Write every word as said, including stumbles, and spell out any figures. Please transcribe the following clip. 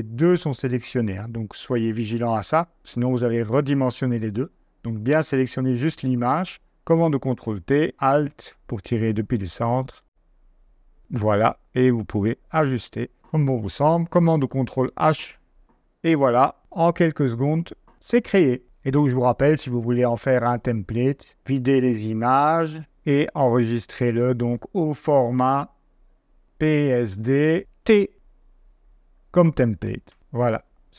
Les deux sont sélectionnés, hein, donc soyez vigilants à ça, sinon vous allez redimensionner les deux. Donc bien sélectionner juste l'image, commande contrôle T, Alt pour tirer depuis le centre. Voilà, et vous pouvez ajuster comme bon vous semble, commande contrôle H, et voilà, en quelques secondes, c'est créé. Et donc je vous rappelle, si vous voulez en faire un template, videz les images et enregistrez-le donc au format P S D T comme template. Voilà,